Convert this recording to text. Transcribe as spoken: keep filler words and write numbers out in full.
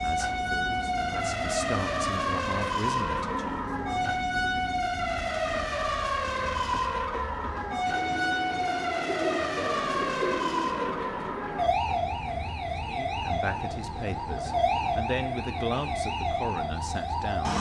As he falls, as he starts into a half-risen attitude. And back at his papers, and then with a glance at the coroner sat down.